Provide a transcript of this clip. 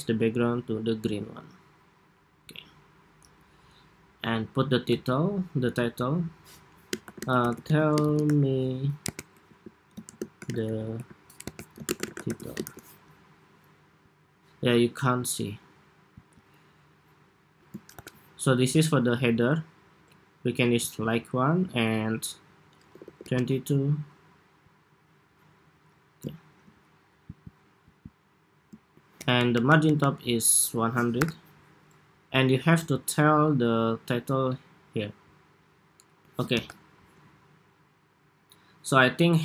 the background to the green one. Okay, and put the title. Tell me the title. Yeah, you can't see. So this is for the header. We can use like one and 22. Okay. And the margin top is 100. And you have to tell the title here. Okay. So I think